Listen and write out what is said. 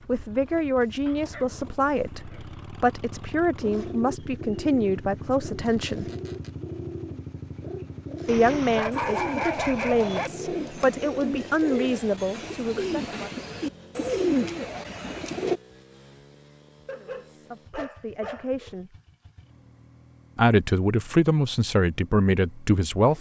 With vigor your genius will supply it, but its purity must be continued by close attention. The young man is hitherto blameless, but it would be unreasonable to expect of princely education. Attitude with the freedom of sincerity permitted to his wealth